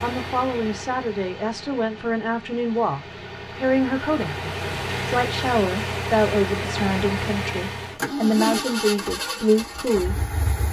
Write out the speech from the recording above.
On the following Saturday, Esther went for an afternoon walk, carrying her coat on. Slight shower fell over the surrounding country, and the mountain breezes blew cool